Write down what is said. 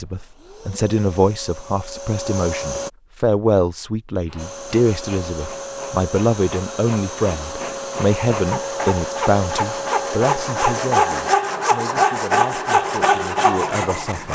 Elizabeth, and said in a voice of half-suppressed emotion, "Farewell, sweet lady, dearest Elizabeth, my beloved and only friend. May Heaven, in its bounty, bless and preserve you. May this be the last misfortune that you will ever suffer.